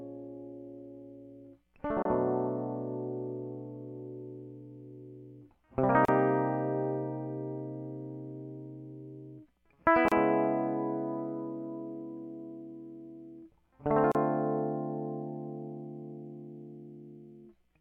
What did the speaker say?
(no speech)